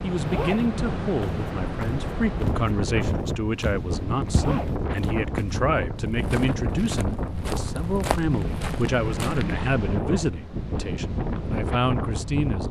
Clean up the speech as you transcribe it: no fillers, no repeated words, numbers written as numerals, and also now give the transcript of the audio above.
He was beginning to hold with my friends frequent conversations to which I was not summoned, and he had contrived to make them introduce him to several families which I was not in the habit of visiting. I found Christine as